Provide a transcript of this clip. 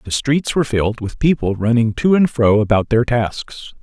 The streets were filled with people running to and fro about their tasks.